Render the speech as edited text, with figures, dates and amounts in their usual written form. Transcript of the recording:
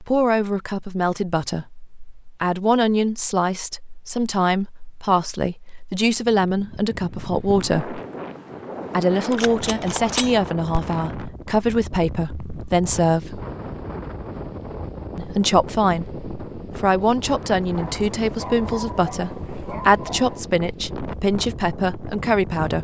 Pour over a cup of melted butter. Add 1 onion sliced, some thyme, parsley, the juice of a lemon and a cup of hot water. Add a little water and set in the oven a half hour, covered with paper, then serve. And chop fine. Fry 1 chopped onion in 2 tablespoonfuls of butter. Add the chopped spinach, a pinch of pepper and curry powder.